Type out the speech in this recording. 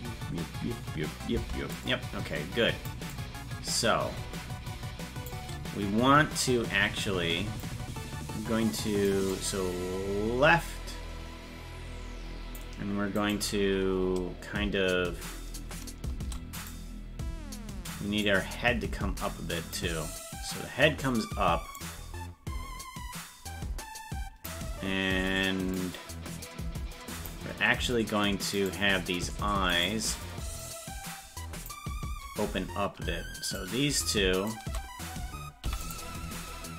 Yep, okay, good. So, we want to actually, I'm going to, so left, and we're going to kind of, we need our head to come up a bit too. So the head comes up, and we're actually going to have these eyes open up a bit. So these two